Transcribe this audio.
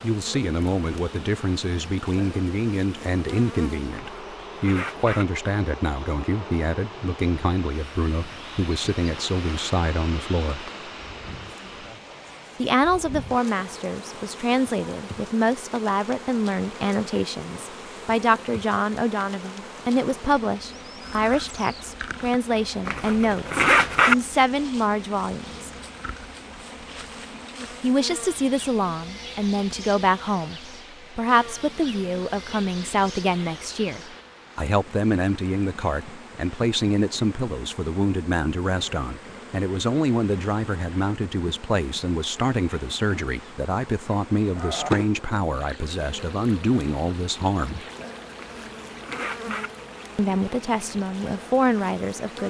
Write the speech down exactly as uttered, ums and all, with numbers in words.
You'll see in a moment what the difference is between convenient and inconvenient. You quite understand it now, don't you? He added, looking kindly at Bruno, who was sitting at Sylvie's side on the floor. The Annals of the Four Masters was translated with most elaborate and learned annotations by Doctor John O'Donovan, and it was published, Irish text, translation, and notes, in seven large volumes. He wishes to see the salon and then to go back home, perhaps with the view of coming south again next year. I helped them in emptying the cart and placing in it some pillows for the wounded man to rest on, and it was only when the driver had mounted to his place and was starting for the surgery that I bethought me of the strange power I possessed of undoing all this harm. Them with the testimony of foreign writers of good